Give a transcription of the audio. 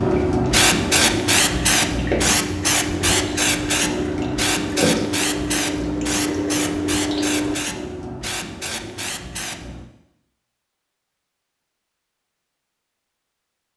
(no speech)